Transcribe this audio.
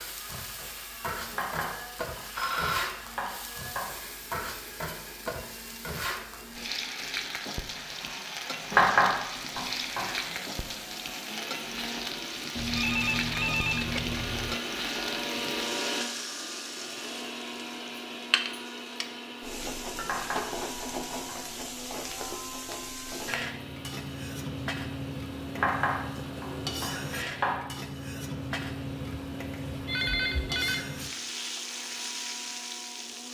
(no speech)